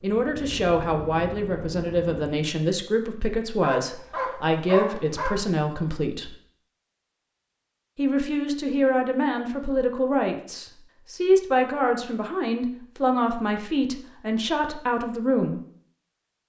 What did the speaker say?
In order to show how widely representative of the nation this group of pickets was, I give its personnel complete. He refused to hear our demand for political rights, seized by guards from behind, flung off my feet, and shot out of the room.